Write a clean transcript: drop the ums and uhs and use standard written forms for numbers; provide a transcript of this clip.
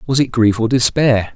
Was it grief or despair?